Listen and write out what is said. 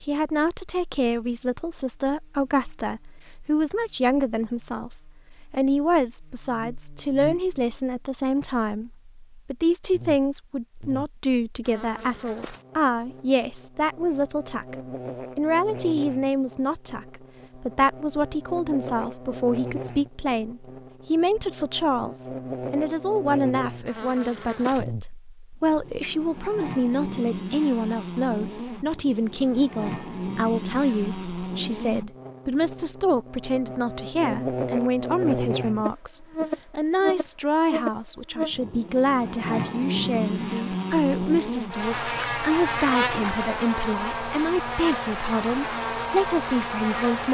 He had now to take care of his little sister Augusta, who was much younger than himself, and he was, besides, to learn his lesson at the same time. But these two things would not do together at all. Ah, yes, that was little Tuck. In reality his name was not Tuck, but that was what he called himself before he could speak plain. He meant it for Charles, and it is all well enough if one does but know it. Well, if you will promise me not to let anyone else know, not even King Eagle, I will tell you, she said. But Mr. Stork pretended not to hear, and went on with his remarks. A nice dry house, which I should be glad to have you share with me. Oh, Mr. Stork, I was bad-tempered and impolite, and I beg your pardon. Let us be friends once more.